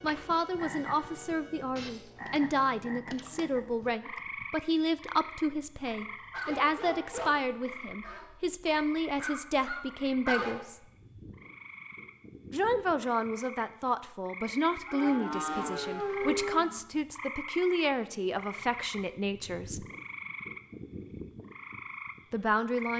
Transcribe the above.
My father was an officer of the army, and died in a considerable rank, but he lived up to his pay, and as that expired with him, his family at his death became beggars." Jean Valjean was of that thoughtful but not gloomy disposition which constitutes the peculiarity of affectionate natures. The boundary line